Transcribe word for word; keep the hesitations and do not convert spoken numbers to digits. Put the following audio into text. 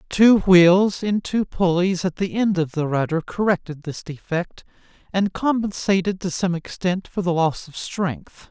Two wheels and two pulleys at the end of the rudder corrected this defect and compensated to some extent for the loss of strength.